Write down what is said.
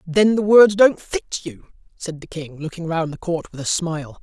"Then the words don't fit you," said the king, looking round the court with a smile.